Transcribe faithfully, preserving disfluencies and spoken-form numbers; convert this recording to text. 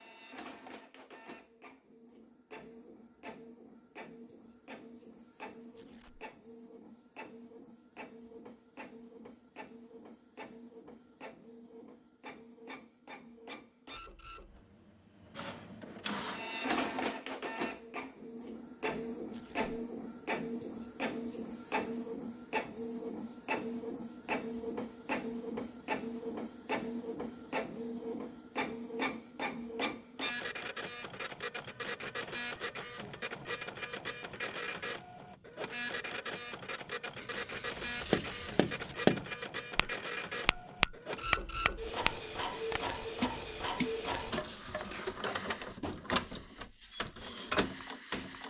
(no speech)